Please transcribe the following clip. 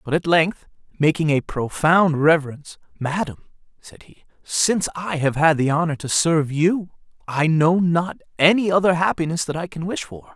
But at length, making a profound reverence, "Madam," said he, "since I have had the honor to serve you, I know not any other happiness that I can wish for."